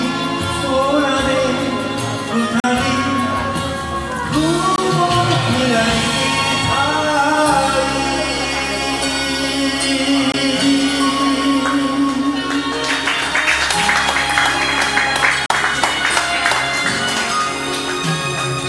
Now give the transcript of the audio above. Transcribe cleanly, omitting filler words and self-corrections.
(no speech)